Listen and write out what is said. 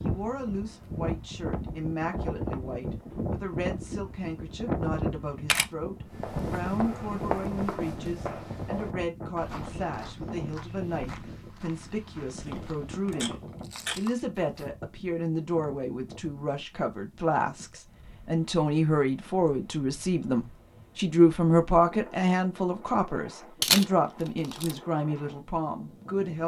He wore a loose white shirt, immaculately white, with a red silk handkerchief knotted about his throat, brown corduroy breeches, and a red cotton sash with the hilt of a knife conspicuously protruding. Elisabetta appeared in the doorway with 2 rush-covered flasks, and Tony hurried forward to receive them. She drew from her pocket a handful of coppers and dropped them into his grimy little palm. Good health.